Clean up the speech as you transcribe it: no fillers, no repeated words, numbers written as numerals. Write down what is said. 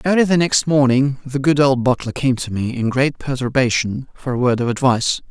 Early the next morning, the good old butler came to me in great perturbation for a word of advice.